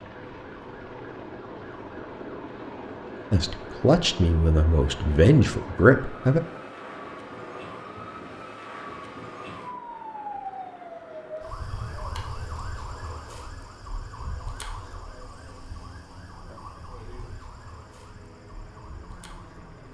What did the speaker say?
Just clutched me with a most vengeful grip.